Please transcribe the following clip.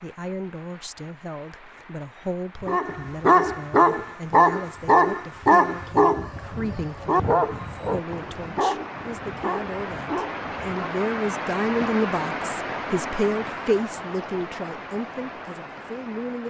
The iron door still held, but a whole plate of metal was gone, and now as they looked, a figure came creeping through, holding a torch. It was the cab Orvat, and there was Diamond in the box, his pale face looking triumphant as a full moon in the